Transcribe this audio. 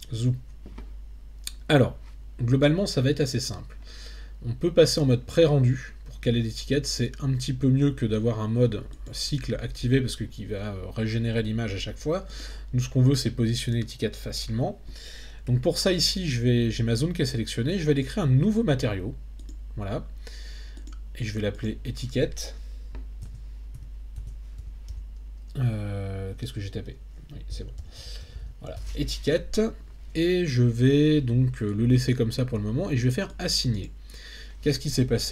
Zoom. Alors, globalement, ça va être assez simple. On peut passer en mode pré-rendu pour caler l'étiquette. C'est un petit peu mieux que d'avoir un mode cycle activé parce que qui va régénérer l'image à chaque fois. Nous, ce qu'on veut, c'est positionner l'étiquette facilement. Donc pour ça, ici, j'ai ma zone qui est sélectionnée. Je vais aller créer un nouveau matériau. Voilà. Et je vais l'appeler étiquette. Qu'est-ce que j'ai tapé? Oui, c'est bon. Voilà, étiquette. Et je vais donc le laisser comme ça pour le moment. Et je vais faire assigner. Qu'est-ce qui s'est passé?